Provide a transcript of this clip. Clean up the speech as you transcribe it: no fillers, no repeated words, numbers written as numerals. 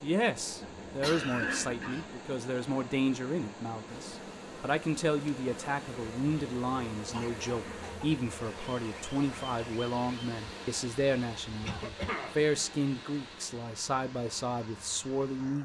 Yes, there is more excitement because there is more danger in it, Malchus. But I can tell you the attack of a wounded lion is no joke, even for a party of 25 well-armed men. This is their nationality. Fair-skinned Greeks lie side by side with swarthy